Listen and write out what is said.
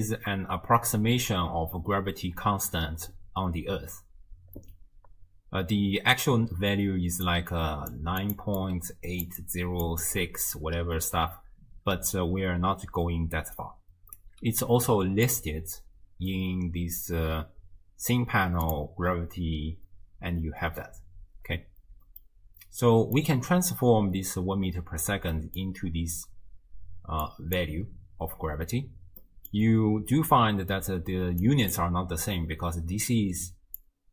is an approximation of gravity constant on the Earth. The actual value is like 9.806 whatever stuff, but we are not going that far. It's also listed in this thin panel gravity, and you have that. Okay, so we can transform this 1 meter per second into this value of gravity. You do find that the units are not the same because this is